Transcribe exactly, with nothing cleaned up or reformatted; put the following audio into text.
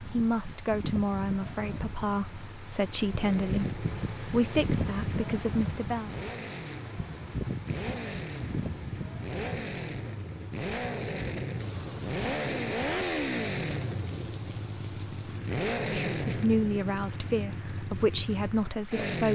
"He must go to-morrow, I'm afraid, papa," said she tenderly. "We fixed that because of Mr. Bell." This newly aroused fear, of which he had not as yet spoken,